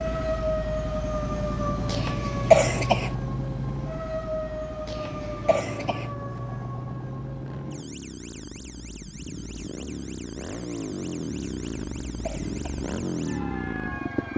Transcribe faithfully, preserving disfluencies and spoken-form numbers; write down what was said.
(no speech)